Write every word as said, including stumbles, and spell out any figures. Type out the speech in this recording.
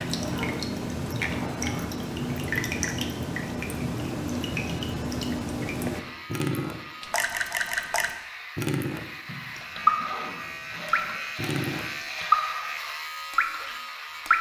(no speech)